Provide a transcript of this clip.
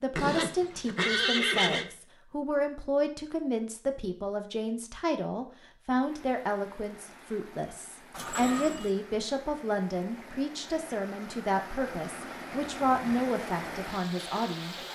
the Protestant teachers themselves, who were employed to convince the people of Jane's title, found their eloquence fruitless, and Ridley, Bishop of London, preached a sermon to that purpose, which wrought no effect upon his audience.